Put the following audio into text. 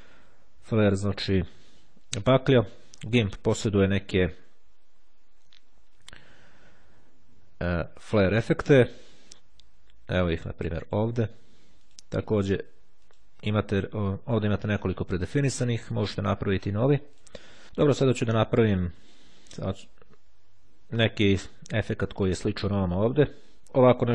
flair, znači baklja. GIMP posjeduje neke flare efekte, evo ih na primjer ovdje. Također ovdje imate nekoliko predefinisanih, možete napraviti novi. Dobro, sada ću da napravim neki efekat koji je sličan ovom ovdje. Ovako